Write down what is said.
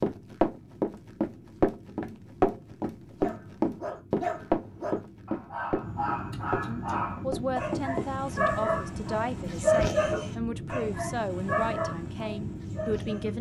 Was worth 10,000 offers to die for his sake, and would prove so when the right time came. Who had been given